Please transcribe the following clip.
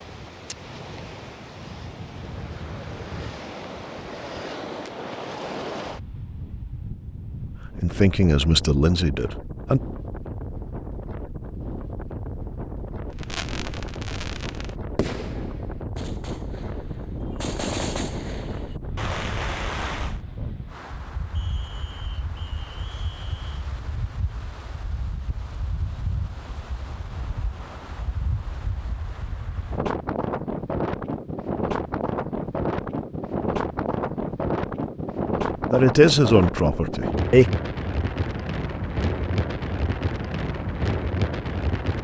in thinking as Mr. Lindsay did. And that it is his own property.